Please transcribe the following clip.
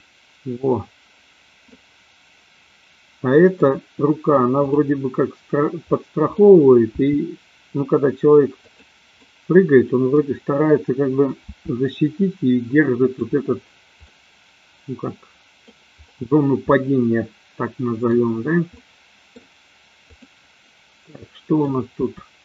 Во. А эта рука, она вроде бы как подстраховывает, и ну, когда человек прыгает, он вроде старается как бы защитить и держит вот этот, ну как, зону падения, так назовем, да? Так, что у нас тут?